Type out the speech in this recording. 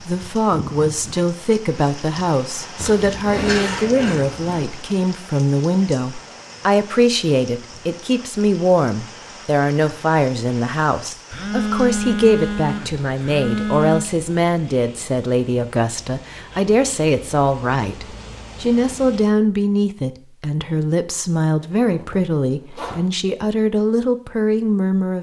The fog was still thick about the house, so that hardly a glimmer of light came from the window. I appreciate it. It keeps me warm. There are no fires in the house. Of course he gave it back to my maid, or else his man did, said Lady Augusta. I dare say it's all right. She nestled down beneath it, and her lips smiled very prettily, and she uttered a little purring murmur of